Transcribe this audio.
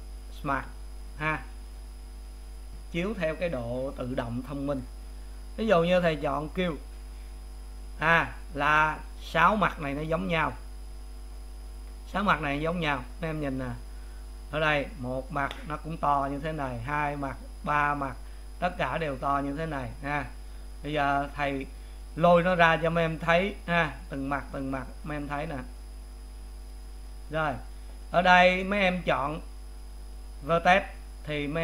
Smart ha, chiếu theo cái độ tự động thông minh. Ví dụ như thầy chọn kêu là 6 mặt này nó giống nhau, 6 mặt này giống nhau. Các em nhìn nè, ở đây một mặt nó cũng to như thế này, 2 mặt, 3 mặt, tất cả đều to như thế này ha. Bây giờ thầy lôi nó ra cho mấy em thấy ha, từng mặt mấy em thấy nè. Rồi ở đây mấy em chọn vertex thì mấy